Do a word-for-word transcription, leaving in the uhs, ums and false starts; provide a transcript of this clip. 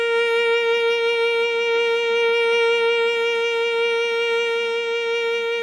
(no speech)